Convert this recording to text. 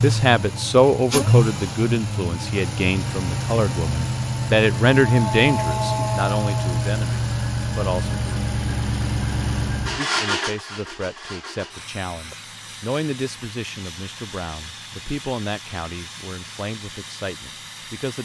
This habit so overcoated the good influence he had gained from the colored woman that it rendered him dangerous not only to his enemies, but also to him. In the face of the threat to accept the challenge, knowing the disposition of Mr. Brown, the people in that county were inflamed with excitement because the